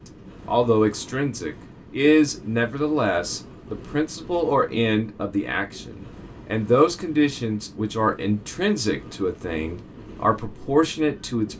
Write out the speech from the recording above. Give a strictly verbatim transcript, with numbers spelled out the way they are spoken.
although extrinsic, is nevertheless the principle or end of the action, and those conditions which are intrinsic to a thing are proportionate to its